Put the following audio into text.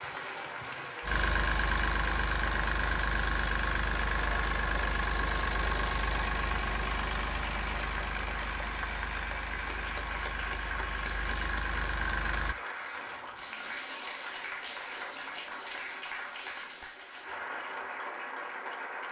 (no speech)